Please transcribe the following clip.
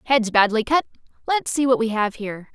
Head's badly cut. Let's see what we have here.